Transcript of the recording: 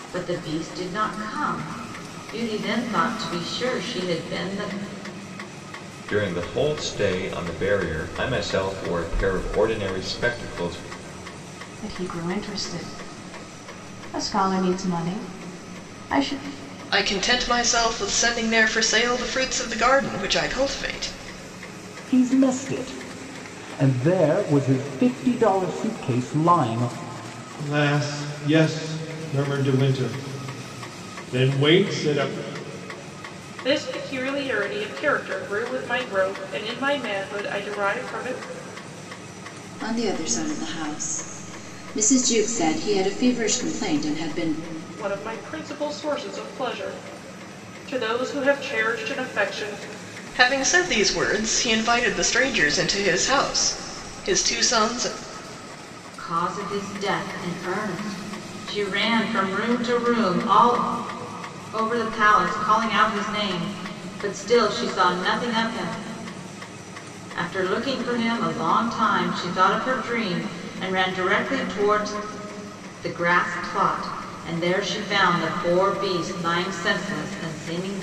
but the beast did not come. Beauty then thought to be sure she had been the... During the whole stay on the barrier, I myself wore a pair of ordinary spectacles. But he grew interested. A scholar needs money. I content myself with sending there for sale the fruits of the garden which I cultivate. He's missed it. And there was his $50 suitcase lying. Alas, yes, murmured De Winter. Then Wade stood up. This peculiarity of character grew with my growth, and in my manhood I derived from it. On the other side of the house, Mrs. Jukes said he had a feverish complaint and had been one of my principal sources of pleasure. To those who have cherished an affection. Having said these words, he invited the strangers into his house. His 2 sons. Cause of his death in earnest. She ran from room to room all over the palace, calling out his name, but still she saw nothing of him. After looking for him a long time, she thought of her dream and ran directly towards the grass plot, and there she found the poor beast lying senseless and seeming